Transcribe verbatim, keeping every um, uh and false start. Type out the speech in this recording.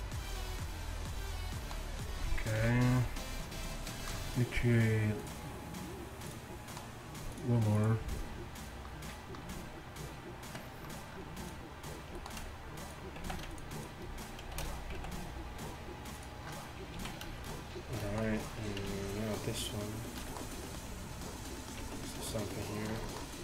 Okay. Let me create one more. Alright, and now this one. This is something here.